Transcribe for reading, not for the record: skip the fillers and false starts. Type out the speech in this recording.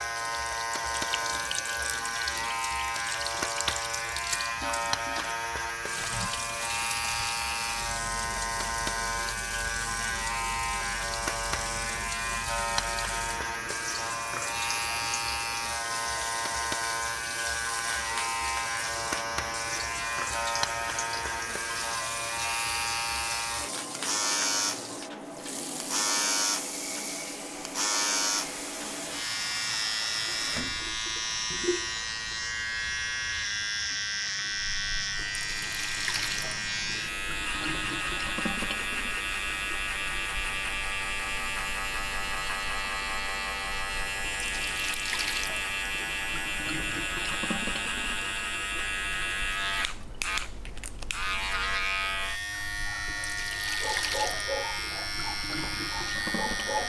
(no speech)